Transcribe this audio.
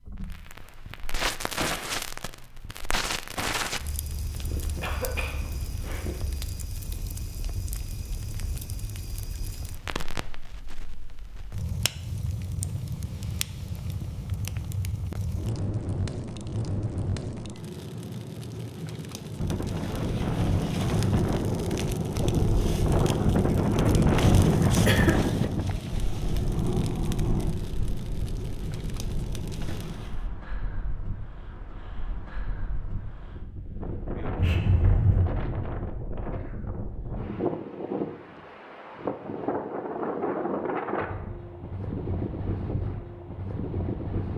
(no speech)